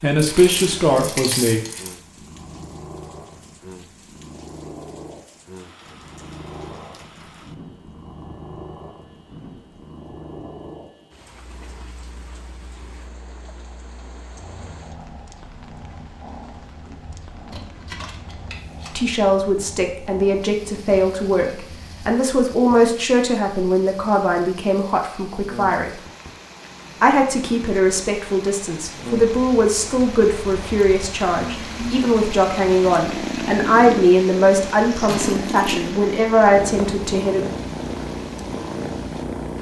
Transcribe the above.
Hennes special start hos mig. Shells would stick and the ejector fail to work, and this was almost sure to happen when the carbine became hot from quick firing. I had to keep at a respectful distance, for the bull was still good for a furious charge, even with Jock hanging on, and eyed me in the most unpromising fashion whenever I attempted to hit it.